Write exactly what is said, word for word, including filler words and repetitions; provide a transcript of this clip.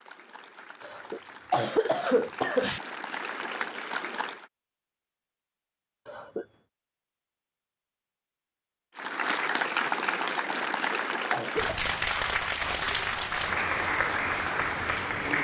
(no speech)